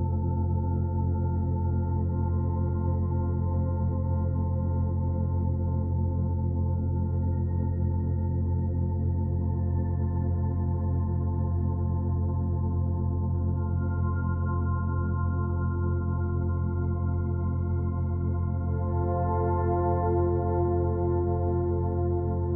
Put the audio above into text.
(no speech)